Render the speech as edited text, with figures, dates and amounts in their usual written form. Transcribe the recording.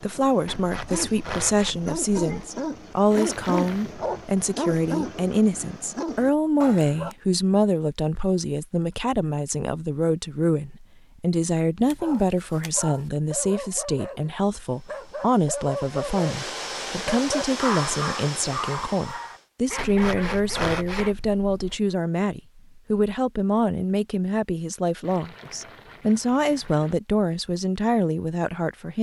The flowers mark the sweet procession of seasons. All is calm and security and innocence. Earl Morey, whose mother looked on Posey as the macadamizing of the road to ruin, and desired nothing better for her son than the safe estate and healthful, honest life of a farmer, had come to take a lesson in stacking corn. This dreamer and verse writer would have done well to choose our Mattie, who would help him on and make him happy his life long, and saw as well that Doris was entirely without heart for him.